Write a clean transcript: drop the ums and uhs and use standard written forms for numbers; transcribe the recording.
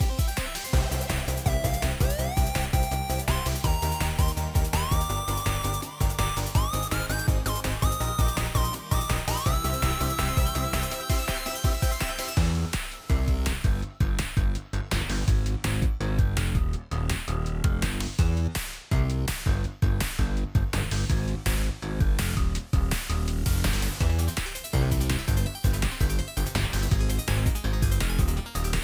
(no speech)